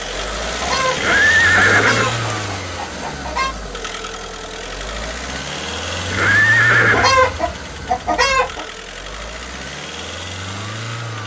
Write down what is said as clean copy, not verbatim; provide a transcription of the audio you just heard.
(no speech)